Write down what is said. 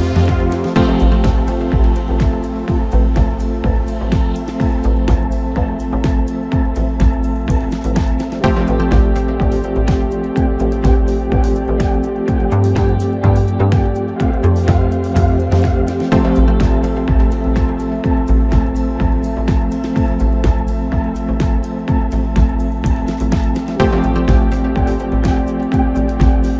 (no speech)